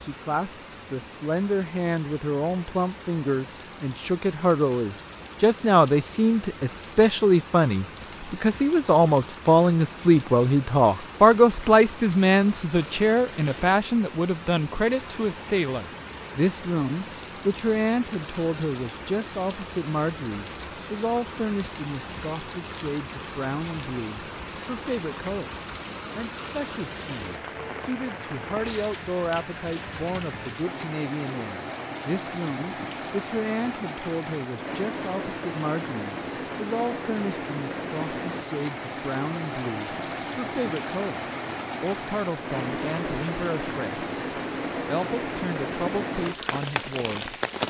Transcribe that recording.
She clasped the slender hand with her own plump fingers and shook it heartily. Just now they seemed especially funny, because he was almost falling asleep while he talked. Fargo spliced his man to the chair in a fashion that would have done credit to a sailor. This room, which her aunt had told her was just opposite Marjorie's, was all furnished in the softest shades of brown and blue, her favorite color, and such a tea, suited to hearty outdoor appetites born of the good Canadian air. This room, which her aunt had told her was just opposite Marjorie's, was all furnished in the softest shades of brown and blue, her favorite color. Old Cardlestone began to whimper afresh. Velvet turned a troubled face on his ward.